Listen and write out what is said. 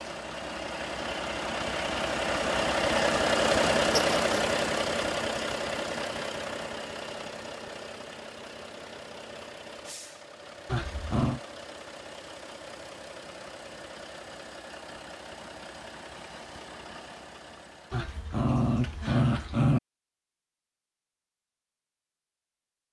(no speech)